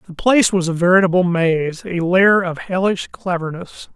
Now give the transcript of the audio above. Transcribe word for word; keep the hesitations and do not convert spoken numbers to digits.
The place was a veritable maze, a lair of hellish cleverness.